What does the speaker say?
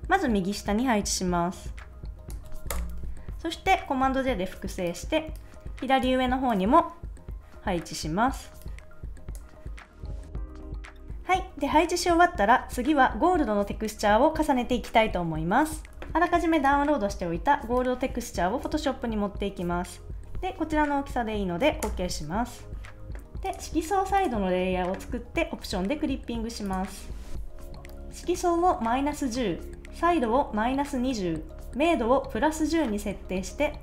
まず右下に配置します。そしてコマンド J で複製して左上の方にも配置します。はい。で、配置し終わったら次はゴールドのテクスチャーを重ねていきたいと思います。あらかじめダウンロードしておいたゴールドテクスチャーを Photoshop に持っていきます。で、こちらの大きさでいいので OK します。で、色相サイドのレイヤーを作ってオプションでクリッピングします。色相を-10、サイドを-20、明度を+10に設定して